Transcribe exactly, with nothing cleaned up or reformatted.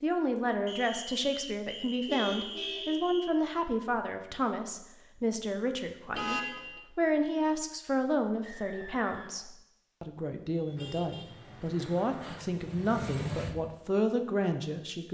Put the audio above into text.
The only letter addressed to Shakespeare that can be found is one from the happy father of Thomas, Mister Richard Quiney, wherein he asks for a loan of thirty pounds. A great deal in the day, but his wife could think of nothing but what further grandeur she could